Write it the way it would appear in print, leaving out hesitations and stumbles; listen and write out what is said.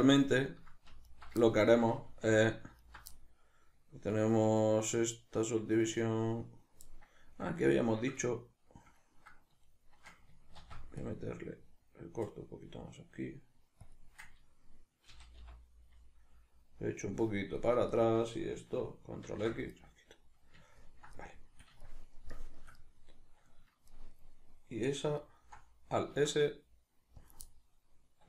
Realmente lo que haremos es... Tenemos esta subdivisión... Aquí habíamos dicho... Voy a meterle el corto un poquito más aquí. He hecho un poquito para atrás y esto, control X. Vale. Y esa al S